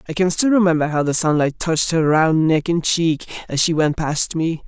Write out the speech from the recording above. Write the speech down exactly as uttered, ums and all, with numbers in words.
I can still remember how the sunlight touched her round neck and cheek as she went past me.